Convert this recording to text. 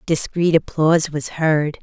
Discreet applause was heard.